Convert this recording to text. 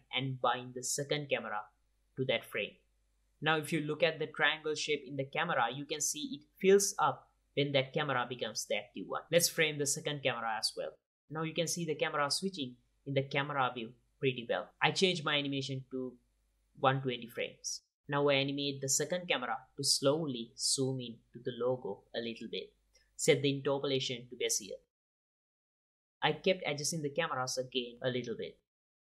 and bind the second camera to that frame. Now if you look at the triangle shape in the camera, you can see it fills up when that camera becomes the active one. Let's frame the second camera as well. Now you can see the camera switching in the camera view pretty well. I changed my animation to 120 frames. Now I animate the second camera to slowly zoom in to the logo a little bit. Set the interpolation to Bezier. I kept adjusting the cameras again a little bit.